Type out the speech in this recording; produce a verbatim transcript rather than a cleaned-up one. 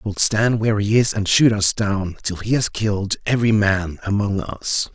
will stand where he is and shoot us down till he has killed every man among us.